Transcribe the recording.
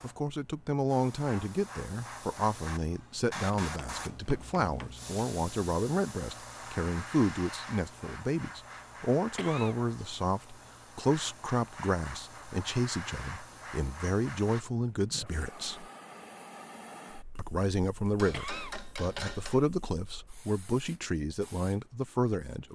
Of course, it took them a long time to get there, for often they set down the basket to pick flowers or watch a robin redbreast carrying food to its nest full of babies, or to run over the soft, close-cropped grass and chase each other in very joyful and good spirits. Rising up from the river, but at the foot of the cliffs were bushy trees that lined the further edge